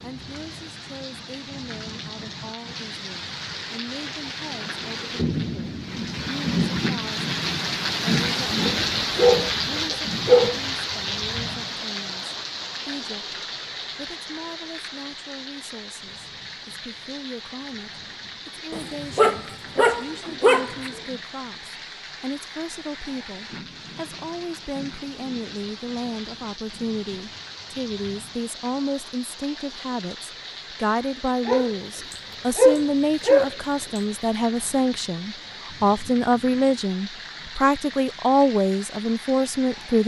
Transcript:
And Moses chose able men out of all Israel, and made them heads over the people, rulers of thousands, and rulers of thousands, and rulers of clans. Egypt, with its marvelous natural resources, its peculiar climate, its irrigation, its usually guarantees good crops, and its versatile people, has always been preeminently the land of opportunity. These almost instinctive habits, guided by rules, assume the nature of customs that have a sanction, often of religion, practically always of enforcement through